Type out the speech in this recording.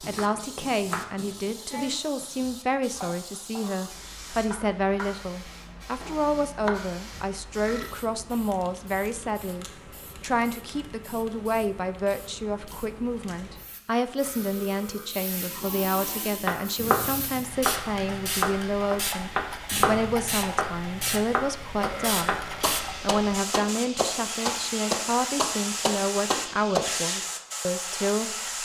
At last he came, and he did, to be sure, seem very sorry to see her, but he said very little. After all was over, I strode across the moors very sadly, trying to keep the cold away by virtue of quick movement. I have listened in the antechamber for the hour together, and she would sometimes sit playing with the window open, when it was summertime, till it was quite dark. And when I have gone in to shut it, she has hardly seemed to know what hour it was, till